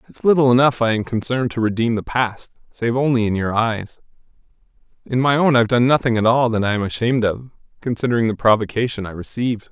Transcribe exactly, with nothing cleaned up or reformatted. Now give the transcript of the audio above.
It's little enough I am concerned to redeem the past, save only in your eyes. In my own I've done nothing at all that I am ashamed of, considering the provocation I received.